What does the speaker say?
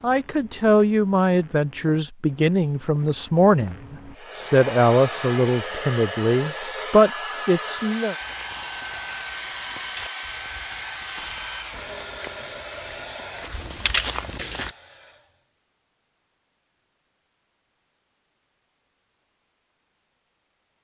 "I could tell you my adventures beginning from this morning," said Alice a little timidly, "but it's no..."